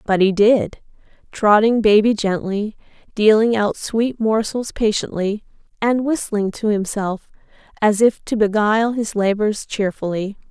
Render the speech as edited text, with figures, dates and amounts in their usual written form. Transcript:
But he did, trotting baby gently, dealing out sweet morsels patiently, and whistling to himself, as if to beguile his labors cheerfully.